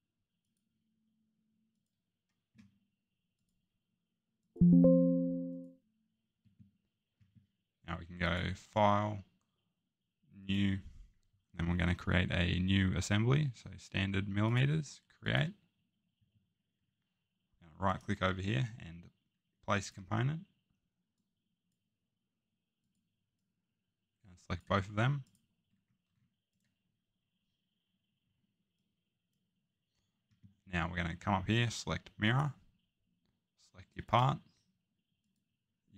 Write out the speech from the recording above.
Now we can go File, New, then we're going to create a new assembly. So standard millimeters, create. Right click over here and place component. Select both of them. Now we're going to come up here, select mirror, select your part.